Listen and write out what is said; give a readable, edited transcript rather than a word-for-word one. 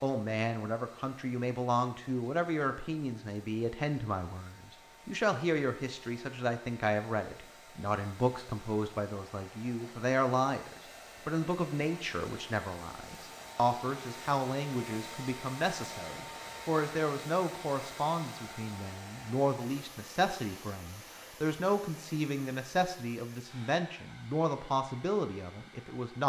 man, whatever country you may belong to, whatever your opinions may be, attend to my words. You shall hear your history such as I think I have read it, not in books composed by those like you, for they are liars, but in the book of nature, which never lies, offers as how languages could become necessary, for as there was no correspondence between them, nor the least necessity for any, there is no conceiving the necessity of this invention, nor the possibility of it, if it was not